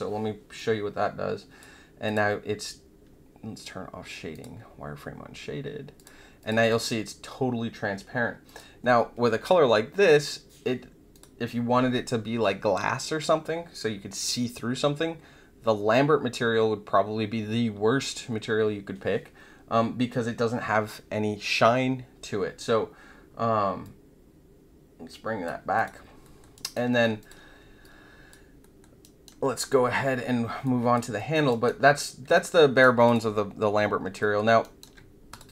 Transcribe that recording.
So let me show you what that does. And now let's turn off shading, wireframe unshaded. And now you'll see it's totally transparent. Now with a color like this, if you wanted it to be like glass or something, so you could see through something, the Lambert material would probably be the worst material you could pick because it doesn't have any shine to it. So let's bring that back. And then let's go ahead and move on to the handle, but that's the bare bones of the Lambert material. Now,